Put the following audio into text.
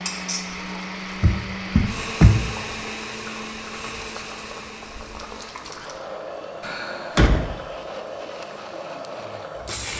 (no speech)